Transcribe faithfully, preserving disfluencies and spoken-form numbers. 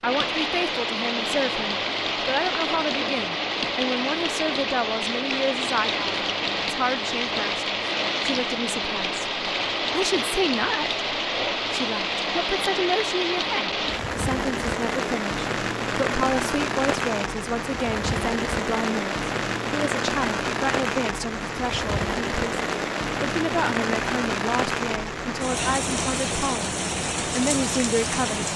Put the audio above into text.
I want to be faithful to him and serve him, but I don't know how to begin. And when one has served the devil as many years as I have, it's hard to change masters. She looked at me surprised. I should say not. She laughed. What put such a notion in your head? The sentence was never finished, but Paula's sweet voice rose as once again she sang the sublime words. He was a child who brightly advanced over the threshold of deep wisdom, looking about him in a kind of lost way until his eyes encountered Paula, and then he seemed to recover his